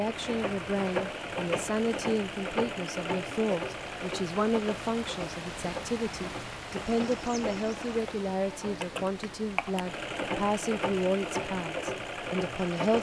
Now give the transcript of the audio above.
action of the brain and the sanity and completeness of your thought, which is one of the functions of its activity, depend upon the healthy regularity of the quantity of blood passing through all its parts, and upon the healthy